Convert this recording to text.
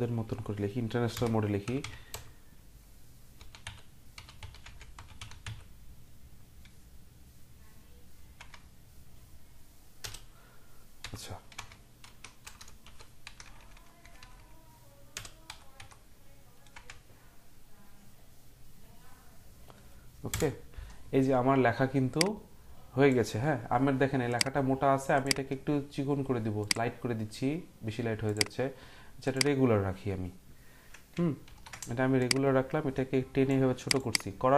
এর মতন করে লিখি, ইন্টারন্যাশনাল মোডে লিখি। আচ্ছা ওকে, এই যে আমার লেখা কিন্তু হয়ে গেছে। হ্যাঁ, আমার দেখেন এই লেখাটা মোটা আছে, আমি এটাকে একটু চিকন করে দিব, লাইট করে দিচ্ছি, বেশি লাইট হয়ে যাচ্ছে। যেটা রেগুলার রাখি আমি, এটা আমি রেগুলার রাখলাম, এটাকে টেনে এভাবে ছোট করছি। করার